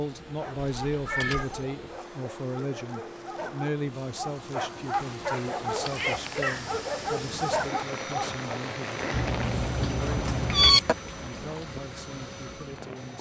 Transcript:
Not by zeal for liberty or for religion, but merely by selfish cupidity and selfish skill, have assisted to oppress and inhibit, and were compelled by the same cupidity and